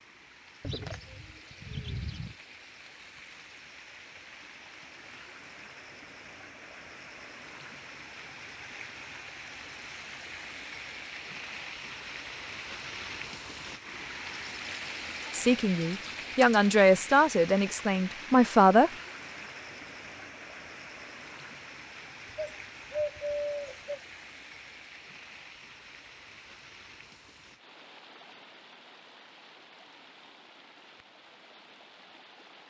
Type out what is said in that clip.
Seeking you, young Andreas started and exclaimed, "My father?"